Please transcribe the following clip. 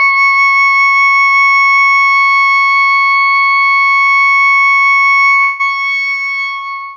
(no speech)